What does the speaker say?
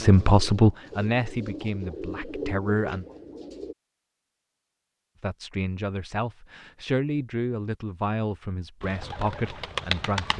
impossible unless he became the Black Terror, and that strange other self. Shirley drew a little vial from his breast pocket and drank